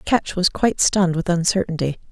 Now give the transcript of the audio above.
Ketch was quite stunned with uncertainty.